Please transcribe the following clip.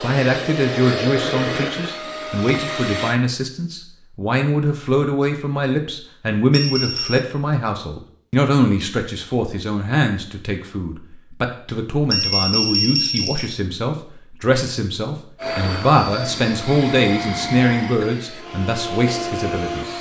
If I had acted as your Jewish song preachers and waited for divine assistance, wine would have flowed away from my lips, and women would have fled from my household. He not only stretches forth his own hands to take food, but to the torment of our noble youths he washes himself, dresses himself, and his barber spends whole days in snaring birds, and thus wastes his abilities.